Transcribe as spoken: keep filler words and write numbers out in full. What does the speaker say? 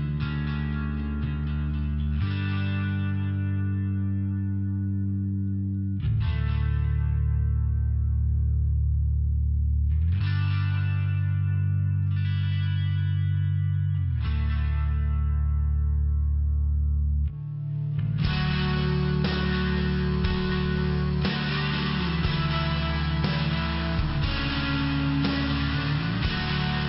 (no speech)